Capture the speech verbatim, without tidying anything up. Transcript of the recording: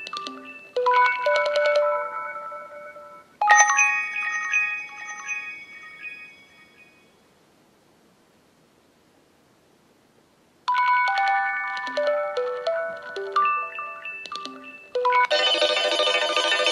(no speech)